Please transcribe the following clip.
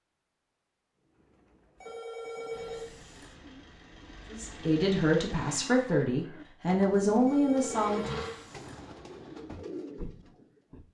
Aided her to pass for 30, and it was only in the solitude